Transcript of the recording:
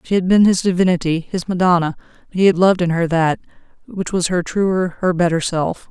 She had been his divinity, his Madonna. He had loved in her that, which was her truer, her better self.